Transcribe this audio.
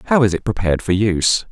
How is it prepared for use?